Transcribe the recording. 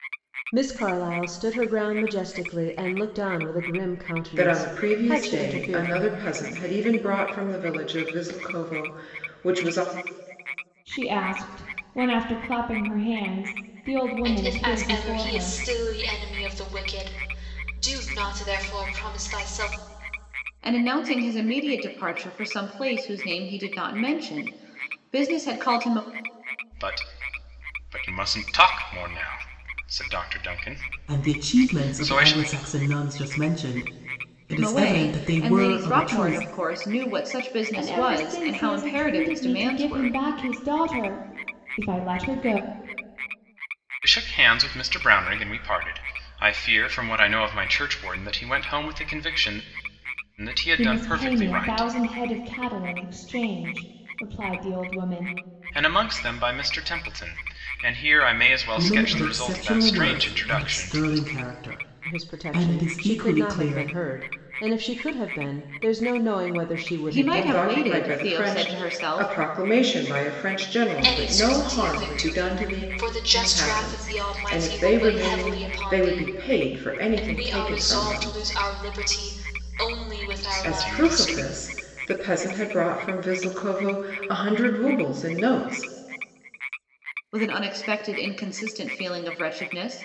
Miss Carlyle stood her ground majestically and looked on with a grim countenance. That on the previous day another peasant had even brought from the village of Vizlakovo, which was all... she asked, when after clapping her hands, the old woman and if as ever he is still the enemy of the wicked, do not therefore promise thyself... and announcing his immediate departure for some place whose name he did not mention. Business had called him a... But you mustn't talk more now, said Dr. Duncan. And the achievements of the Anglo-Saxon nuns just mentioned, it is evident that they were Lady Throckmorton, of course, knew what such business was and how imperative its demands were. Give him back his daughter, if I let her go. I shook hands with Mr. Brownrigg and we parted. I fear, from what I know of my churchwarden, that he went home with the conviction that he had done perfectly right. 1,000 head of cattle in exchange, replied the old woman. And amongst them by Mr. Templeton. And here I may as well sketch the result of that strange introduction. Sterling character. His protection. And it is equally clear. Have been heard. And if she could have been, there's no knowing whether she would have been. He might have waited, Theo said to herself. A proclamation by a French general that no harm would be done to the for the just wrath of the Almighty, and if they remained, they would be paid for anything taken from them. We are resolved to lose our liberty only with our lives. As proof of this, the peasant had brought from Vizlakovo 100 rubles in notes. With an unexpected, inconsistent feeling of wretchedness,